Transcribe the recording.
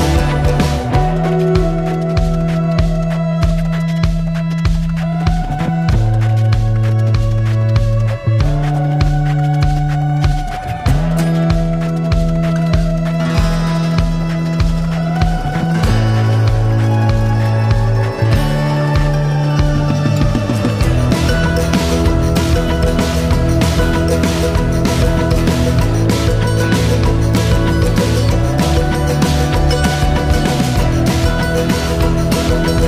(no speech)